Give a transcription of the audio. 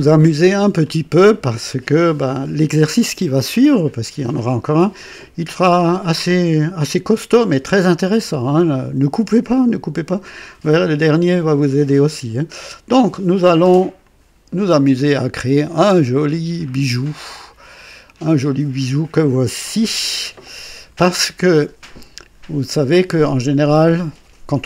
Vous amuser un petit peu parce que l'exercice qui va suivre, parce qu'il y en aura encore un, il sera assez costaud mais très intéressant. Hein. Ne coupez pas. Le dernier va vous aider aussi. Hein. Donc nous allons nous amuser à créer un joli bijou. Un joli bijou que voici. Parce que vous savez qu'en général, quand